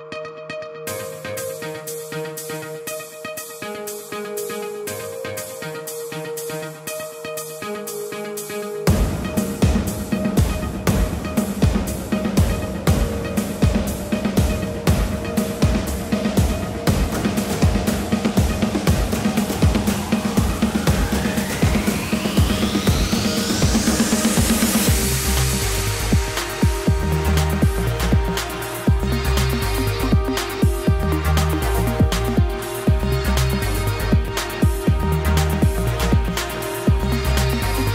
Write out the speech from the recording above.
(no speech)